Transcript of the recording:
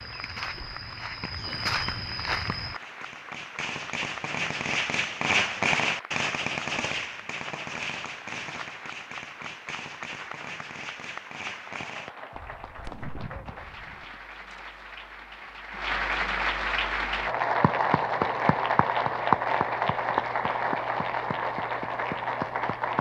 (no speech)